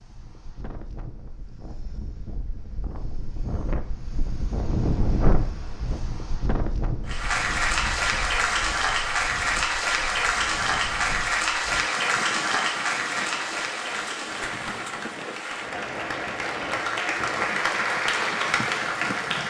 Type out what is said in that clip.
(no speech)